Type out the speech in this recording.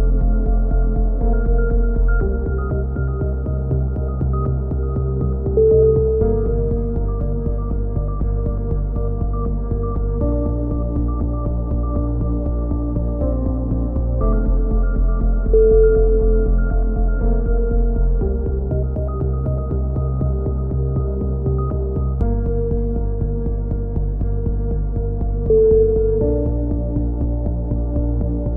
(no speech)